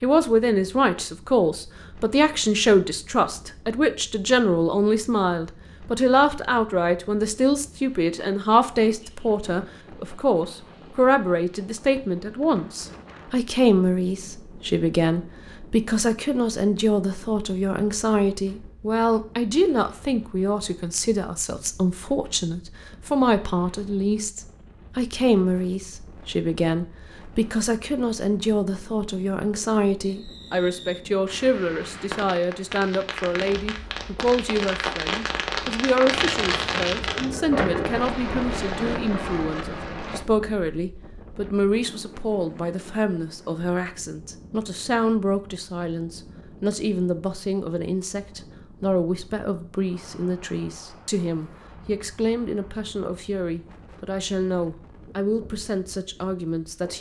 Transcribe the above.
He was within his rights, of course, but the action showed distrust, at which the general only smiled, but he laughed outright when the still stupid and half-dazed porter, of course, corroborated the statement at once. "I came, Maurice," she began, "because I could not endure the thought of your anxiety." "Well, I do not think we ought to consider ourselves unfortunate, for my part at least." "I came, Maurice," she began, "because I could not endure the thought of your anxiety." "I respect your chivalrous desire to stand up for a lady who calls you her friend, but we are officials first, and sentiment cannot be permitted to influence us." She spoke hurriedly, but Maurice was appalled by the firmness of her accent. Not a sound broke the silence, not even the buzzing of an insect, nor a whisper of breeze in the trees. To him, he exclaimed in a passion of fury, "But I shall know. I will present such arguments that